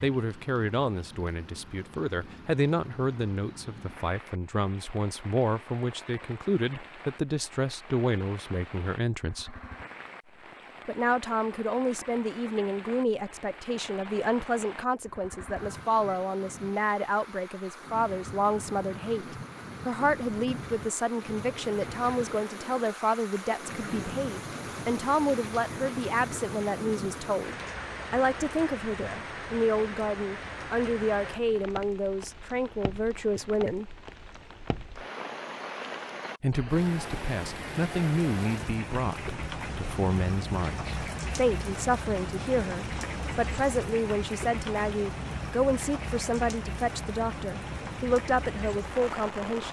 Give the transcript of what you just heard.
They would have carried on this duenna dispute further, had they not heard the notes of the fife and drums once more, from which they concluded that the distressed duenna was making her entrance. But now Tom could only spend the evening in gloomy expectation of the unpleasant consequences that must follow on this mad outbreak of his father's long-smothered hate. Her heart had leaped with the sudden conviction that Tom was going to tell their father the debts could be paid, and Tom would have let her be absent when that news was told. I like to think of her there, in the old garden, under the arcade among those tranquil, virtuous women. And to bring this to pass, nothing new need be brought before men's minds. Faint and suffering to hear her, but presently when she said to Maggie, "Go and seek for somebody to fetch the doctor," he looked up at her with full comprehension.